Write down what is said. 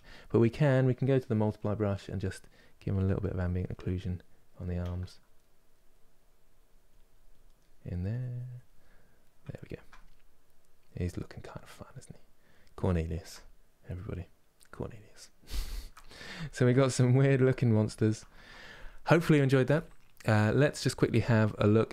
But we can go to the multiply brush and just give them a little bit of ambient occlusion on the arms. In there. There we go. He's looking kind of fun, isn't he? Cornelius, everybody. Cornelius. So we got some weird looking monsters. Hopefully you enjoyed that. Let's just quickly have a look